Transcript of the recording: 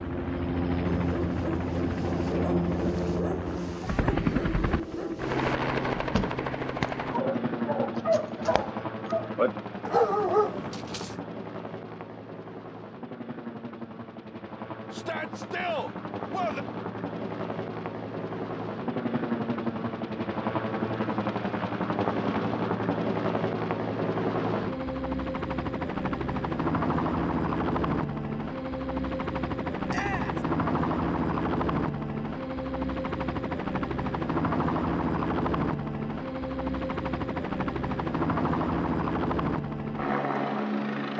What? Stand still! What the...